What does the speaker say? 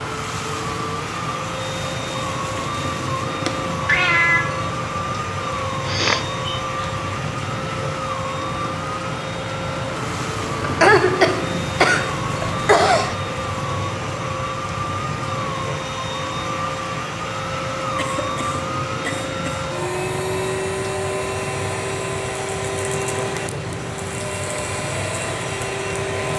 (no speech)